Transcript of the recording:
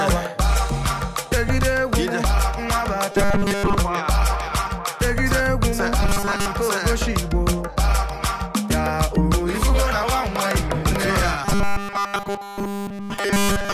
(no speech)